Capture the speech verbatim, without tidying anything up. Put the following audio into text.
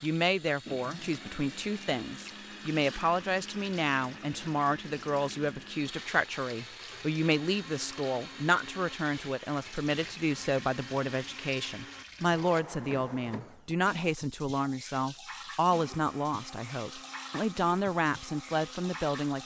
You may, therefore, choose between two things. You may apologize to me now and tomorrow to the girls you have accused of treachery, or you may leave this school, not to return to it unless permitted to do so by the Board of Education." "My lord," said the old man, "do not hasten to alarm yourself. All is not lost, I hope." They donned their wraps and fled from the building like